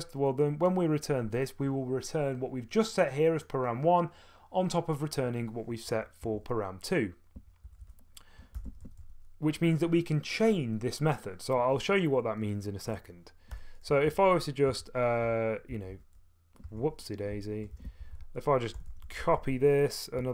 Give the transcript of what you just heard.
well, then when we return this, we will return what we've just set here as param 1 on top of returning what we've set for param 2. Which means that we can chain this method. So I'll show you what that means in a second. So if I was to just, you know, whoopsie daisy, if I just copy this,